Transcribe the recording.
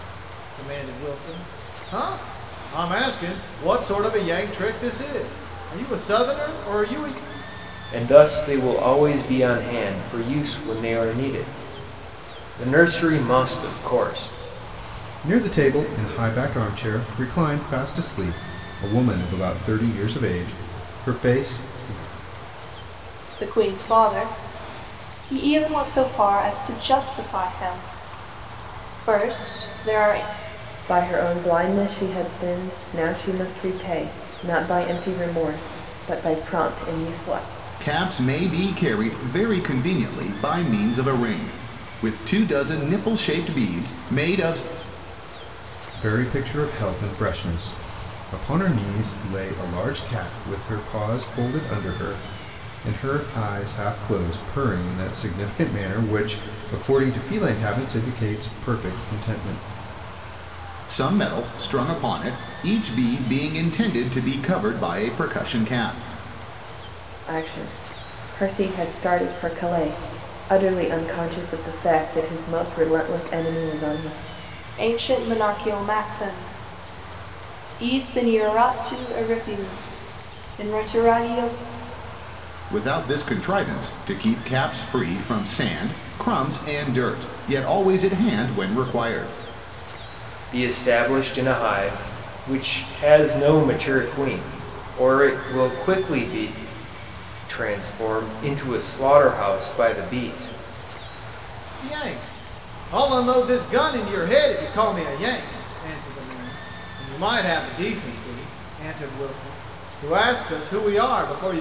demanded Wilson. Huh? I'm asking what sort of a Yank trick this is. Are you a Southerner, or are you a... And thus they will always be on hand for use when they are needed. The nursery must, of course. Near the table, in a high-backed armchair, reclined fast asleep, a woman of about 30 years of age. Her face... The Queen's father. He even went so far as to justify him. First, there are... By her own blindness she had sinned, now she must repay, not by empty remorse, but by prompt and useful... Caps may be carried very conveniently by means of a ring, with 24 nipple-shaped beads made of... Very picture of health and freshness. Upon her knees lay a large cat with her paws folded under her, and her eyes half closed, purring in that significant manner which, according to feline habits, indicates perfect contentment. Some metal strung upon it, each bead being intended to be covered by a percussion cap. Action. Percy had started for Calais, utterly unconscious of the fact that his most relentless enemy was on him. Ancient monarchical maxims. E senioratu eripus, in retiragio. Without this contrivance, to keep caps free from sand, crumbs, and dirt, yet always at hand when required. Be established in a hive which has no mature queen, or it will quickly be transformed into a slaughterhouse by the bees. Yank! I'll unload this gun into your head if you call me a Yank, answered the man. And you might have the decency, answered Wilson, to ask us who we are before you